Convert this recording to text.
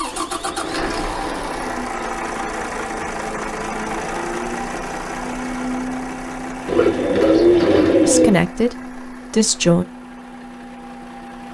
Disconnected. Disjoint.